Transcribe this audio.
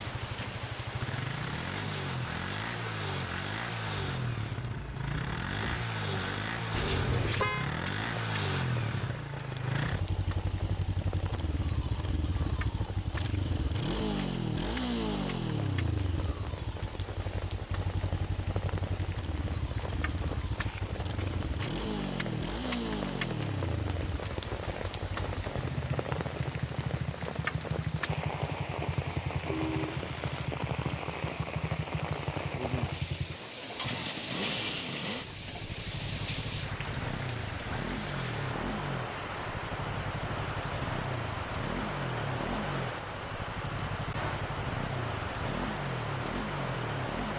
(no speech)